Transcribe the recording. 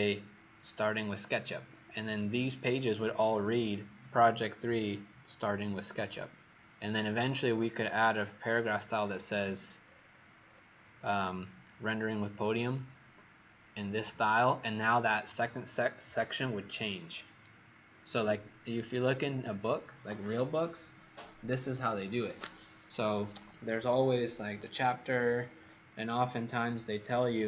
starting with SketchUp, and then these pages would all read Project 3 starting with SketchUp, and then eventually we could add a paragraph style that says rendering with Podium in this style, and now that second section would change. So like if you look in a book, like real books, this is how they do it. So there's always like the chapter, and oftentimes they tell you